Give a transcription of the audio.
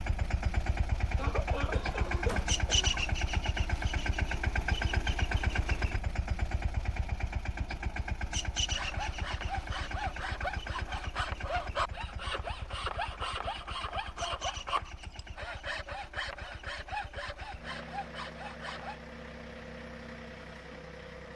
(no speech)